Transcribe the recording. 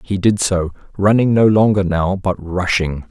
He did so, running no longer now, but rushing.